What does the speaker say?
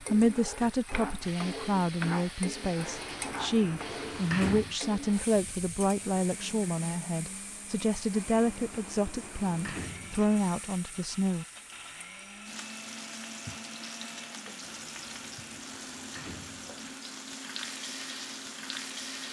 Amid the scattered property and the crowd in the open space, she, in her rich satin cloak with a bright lilac shawl on her head, suggested a delicate exotic plant thrown out onto the snow.